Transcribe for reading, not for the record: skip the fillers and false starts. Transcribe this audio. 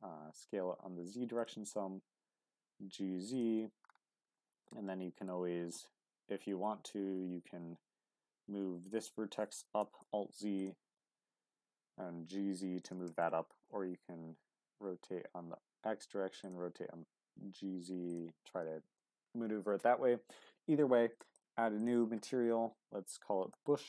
scale it on the z direction sum, gz, and then you can always, if you want to, you can move this vertex up, Alt-Z, and GZ to move that up, or you can rotate on the X direction, rotate on GZ, try to maneuver it that way. Either way, add a new material, let's call it bush,